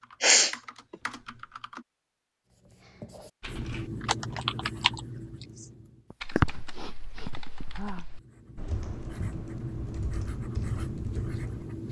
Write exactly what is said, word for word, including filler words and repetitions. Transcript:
(no speech)